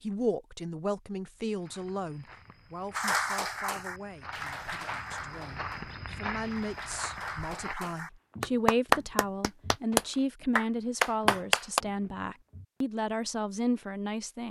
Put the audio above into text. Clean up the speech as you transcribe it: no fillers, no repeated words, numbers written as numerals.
He walked in the welcoming fields alone, while from far away in the pedagogue's drone, commandments multiply. She waved the towel, and the chief commanded his followers to stand back. We'd let ourselves in for a nice thing.